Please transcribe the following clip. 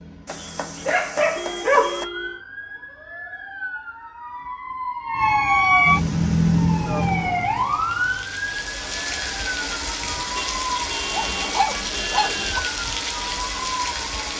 (no speech)